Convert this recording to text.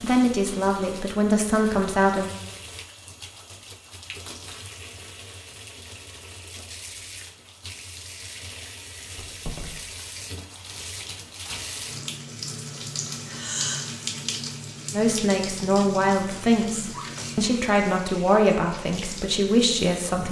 then it is lovely, but when the sun comes out of no snakes nor wild things. And she tried not to worry about things, but she wished she had something